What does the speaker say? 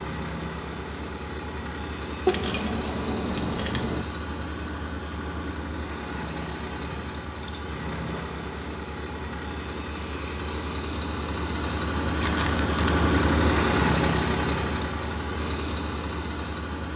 (no speech)